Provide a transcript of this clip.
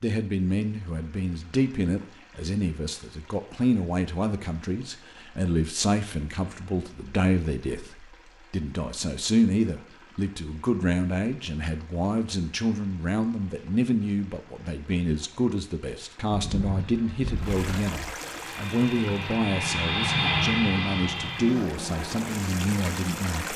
There had been men who had been as deep in it as any of us that had got clean away to other countries and lived safe and comfortable to the day of their death. Didn't die so soon either, lived to a good round age and had wives and children round them that never knew but what they'd been as good as the best. Cast and I didn't hit it well together, and when we were by ourselves, we generally managed to do or say something we knew I didn't know.